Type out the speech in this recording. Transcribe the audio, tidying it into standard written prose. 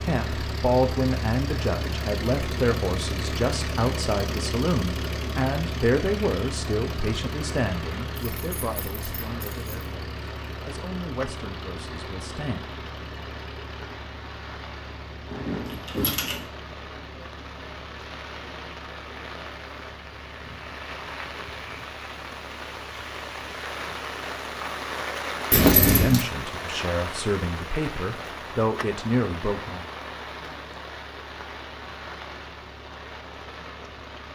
camp, Baldwin and the judge had left their horses just outside the saloon, and there they were, still patiently standing, with their bridles slung over their heads, as only Western horses will stand. Redemption to the sheriff serving the paper, though it nearly broke my